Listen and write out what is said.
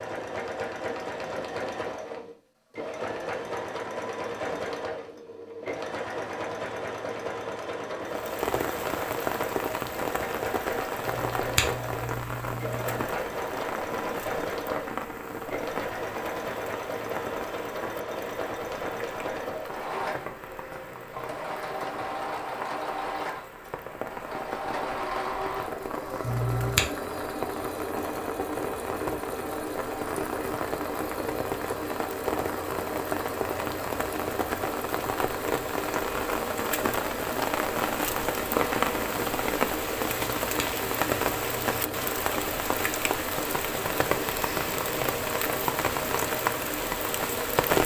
(no speech)